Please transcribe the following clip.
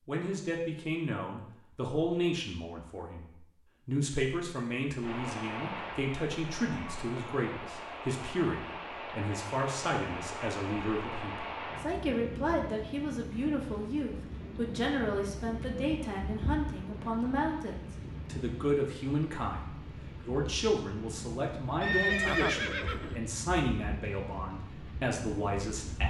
When his death became known, the whole nation mourned for him. Newspapers from Maine to Louisiana gave touching tributes to his greatness, his purity, and his far-sightedness as a leader of the people. Psyche replied that he was a beautiful youth who generally spent the daytime in hunting upon the mountains. To the good of humankind, your children will select my going to Richmond and signing that bail bond as the wisest act.